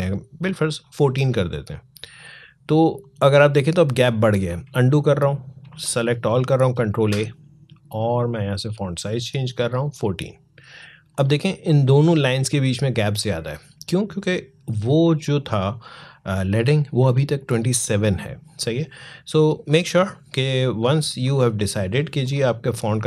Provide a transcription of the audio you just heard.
बिलफर्ज 14 कर देते हैं। तो अगर आप देखें तो अब गैप बढ़ गया है। अंडू कर रहा हूँ, सेलेक्ट ऑल कर रहा हूँ, कंट्रोल ए, और मैं यहाँ से फॉन्ट साइज चेंज कर रहा हूँ 14। अब देखें इन दोनों लाइंस के बीच में गैप ज़्यादा है। क्यों? क्योंकि वो जो था लेडिंग वो अभी तक 27 है। सही है। सो मेक श्योर कि वंस यू हैव डिसाइडेड कि जी आपके फॉन्ट